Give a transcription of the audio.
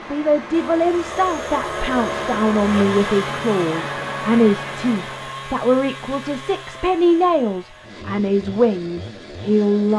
be the devil himself that pounced down on me with his claws, and his teeth that were equal to 6 penny nails, and his wings. He'll